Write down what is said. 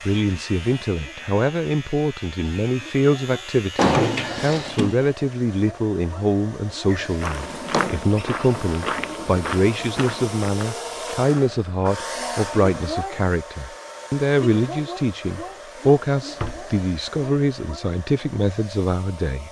Brilliancy of intellect, however important in many fields of activity, counts for relatively little in home and social life, if not accompanied by graciousness of manner, kindness of heart, or brightness of character. In their religious teaching forecasts the discoveries and scientific methods of our day.